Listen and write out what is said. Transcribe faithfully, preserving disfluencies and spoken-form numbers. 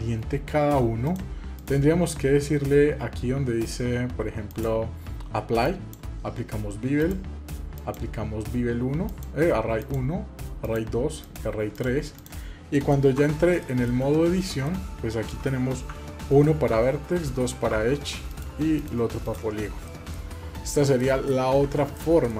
siguiente cada uno, tendríamos que decirle aquí donde dice, por ejemplo, apply, aplicamos Bevel, aplicamos Bevel uno, eh, Array uno, Array dos, Array tres, y cuando ya entre en el modo edición, pues aquí tenemos uno para Vertex, dos para Edge y el otro para Polígono. Esta sería la otra forma